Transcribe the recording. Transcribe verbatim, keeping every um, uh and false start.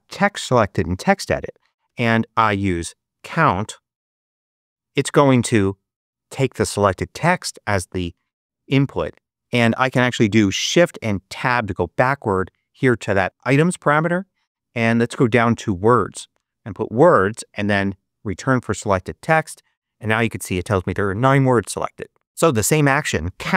text selected in TextEdit and I use count, it's going to take the selected text as the input. And I can actually do Shift and Tab to go backward here to that items parameter. And let's go down to words and put words and then return for selected text. And now you can see it tells me there are nine words selected. So the same action, count,